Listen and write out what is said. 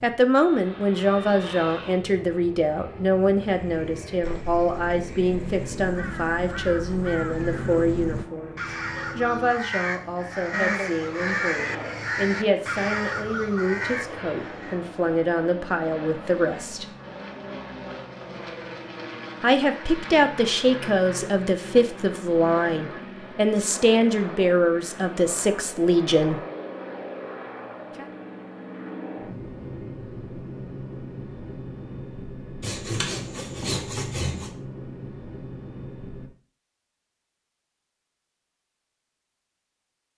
At the moment when Jean Valjean entered the redoubt, no one had noticed him, all eyes being fixed on the 5 chosen men in the 4 uniforms. Jean Valjean also had seen and heard, and he had silently removed his coat and flung it on the pile with the rest. I have picked out the shakos of the 5th of the line, and the standard-bearers of the 6th Legion.